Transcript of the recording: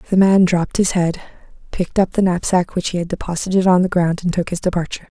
The man dropped his head, picked up the knapsack which he had deposited on the ground, and took his departure.